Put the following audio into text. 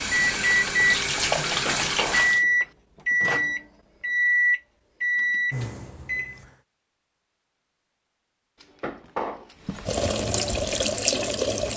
(no speech)